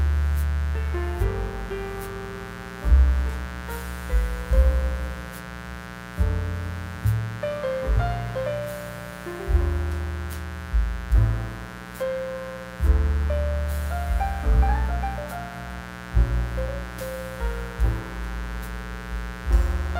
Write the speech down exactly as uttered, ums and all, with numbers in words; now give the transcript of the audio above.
(no speech)